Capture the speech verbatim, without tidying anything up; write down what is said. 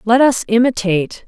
Let us imitate.